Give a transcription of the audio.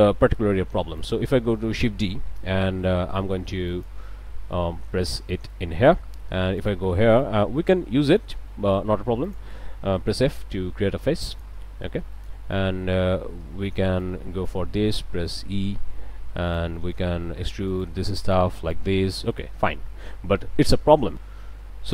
particularly a problem. So if I go to Shift D and I'm going to press it in here, and if I go here, we can use it, not a problem. Press F to create a face, okay, and we can go for this, press E, and we can extrude this stuff like this, okay, fine, but it's a problem.